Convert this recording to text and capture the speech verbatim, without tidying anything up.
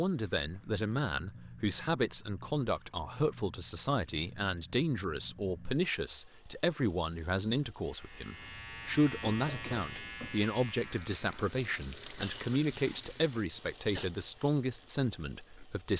Wonder then that a man whose habits and conduct are hurtful to society and dangerous or pernicious to everyone who has an intercourse with him should, on that account, be an object of disapprobation and communicate to every spectator the strongest sentiment of disapprobation.